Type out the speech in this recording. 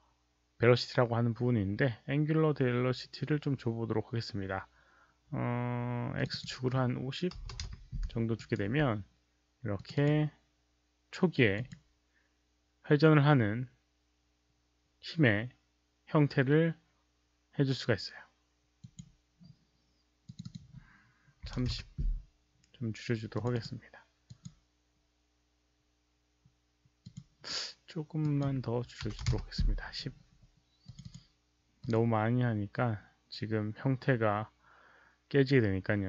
벨로시티라고 하는 부분이 있는데 앵귤러 벨로시티를 좀 줘보도록 하겠습니다. X축으로 한 50 정도 주게 되면 이렇게 초기에 회전을 하는 힘의 형태를 해줄 수가 있어요. 30 좀 줄여주도록 하겠습니다. 조금만 더 줄여주도록 하겠습니다. 10 너무 많이 하니까 지금 형태가 깨지게 되니까요.